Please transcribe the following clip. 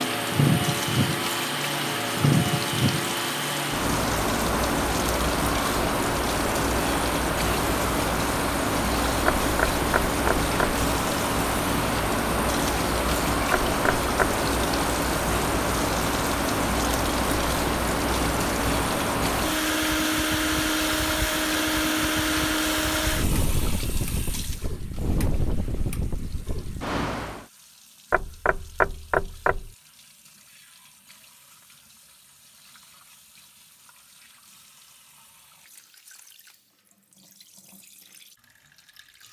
(no speech)